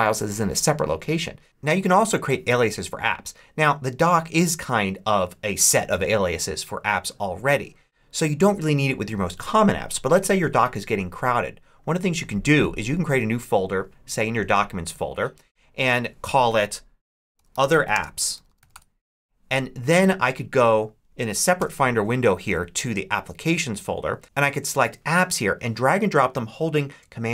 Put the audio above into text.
file says it's in a separate location. Now you can also create aliases for apps. Now the dock is kind of a set of aliases for apps already. So you don't really need it with your most common apps. But let's say your dock is getting crowded. One of the things you can do is you can create a new folder, say in your Documents folder, and call it Other Apps. And then I could go in a separate Finder window here to the Applications folder and I could select Apps here and drag and drop them holding Command